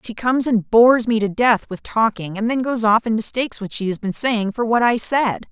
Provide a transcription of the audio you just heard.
She comes and bores me to death with talking and then goes off and mistakes what she has been saying for what I said.